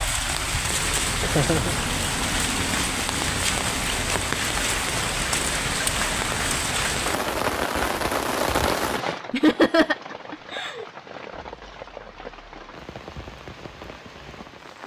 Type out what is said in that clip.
(no speech)